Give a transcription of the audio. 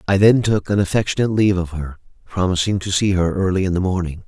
I then took an affectionate leave of her, promising to see her early in the morning.